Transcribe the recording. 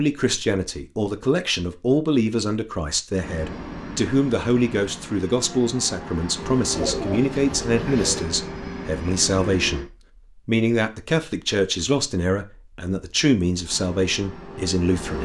Holy Christianity, or the collection of all believers under Christ their head, to whom the Holy Ghost through the Gospels and Sacraments promises, communicates and administers heavenly salvation. Meaning that the Catholic Church is lost in error and that the true means of salvation is in Lutheranism.